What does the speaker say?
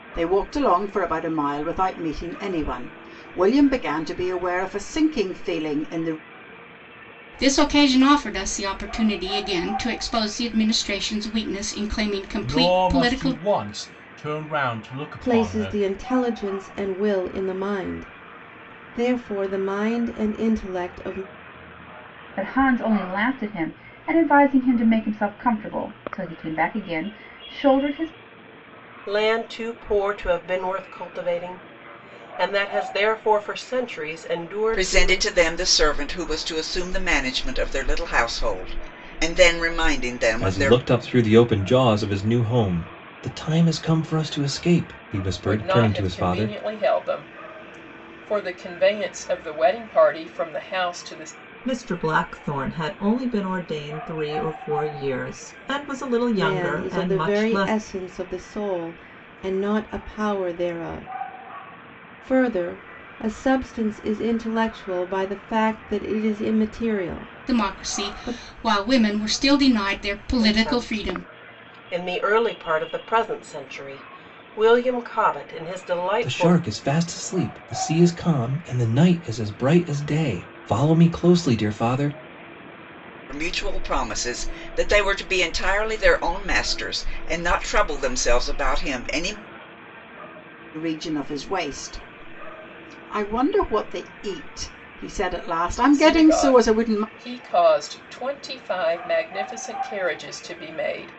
They walked along for about a mile without meeting anyone. William began to be aware of a sinking feeling in the... This occasion offered us the opportunity again to expose the administration's weakness in claiming complete political... Nor must you once turn round to look upon places her. The intelligence and will in the mind. Therefore the mind and intellect of... But Hans only laughed at him, and advising him to make himself comfortable, till he came back again, shouldered his... Land too poor to have been worth cultivating, and that has therefore for centuries endured... Presented to them the servant who was to assume the management of their little household, and then reminding them as of their... As he looked up through the open jaws of his new home, "The time has come for us to escape," he whispered, turning to his father. Conveniently held them for the conveyance of the wedding party from the house to the... Mr. Blackthorne had only been ordained 3 or 4 years, and was a little younger and much less... Man is of the very essence of the soul, and not a power thereof. Further, a substance is intellectual by the fact that it is immaterial. Democracy, while women were still denied their political freedom. In the early part of the present century, William Cobbett, in his delightful... The shark is fast asleep, the sea is calm, and the night is as bright as day. Follow me closely, dear father. Mutual promises that they were to be entirely their own masters and not trouble themselves about him any... region of his waist. "I wonder what they eat," he said at last. "I'm getting so as I wouldn't..." He caused 25 magnificent carriages to be made,